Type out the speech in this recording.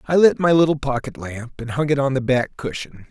I lit my little pocket lamp and hung it on the back cushion.